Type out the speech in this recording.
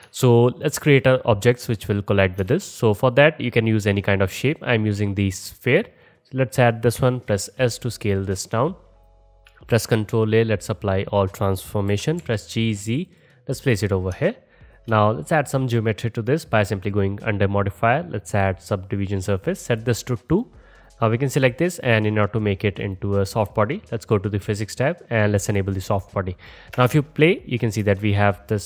So let's create objects which will collide with this. So for that you can use any kind of shape. I'm using the sphere. So let's add this one, press S to scale this down. Press Ctrl A, let's apply all transformation, press G, Z, let's place it over here. Now let's add some geometry to this by simply going under modifier. Let's add subdivision surface, set this to 2. Now we can select this, and in order to make it into a soft body, let's go to the physics tab and let's enable the soft body. Now if you play, you can see that we have this